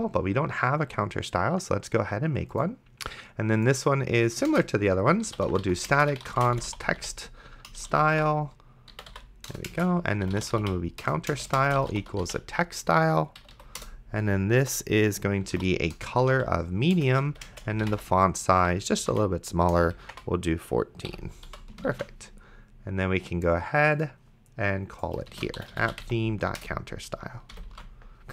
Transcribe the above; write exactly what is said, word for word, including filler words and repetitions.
but we don't have a counter style, so let's go ahead and make one. And then this one is similar to the other ones, but we'll do static const text style. There we go. And then this one will be counter style equals a text style. And then this is going to be a color of medium, and then the font size just a little bit smaller. We'll do fourteen. Perfect. And then we can go ahead and call it here, app theme.counterstyle.